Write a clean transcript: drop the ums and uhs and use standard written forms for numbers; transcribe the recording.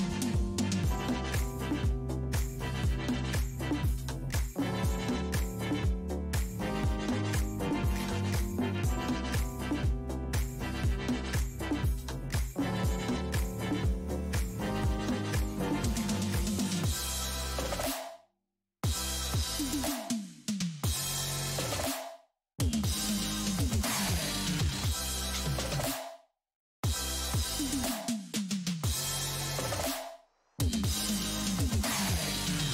(no speech)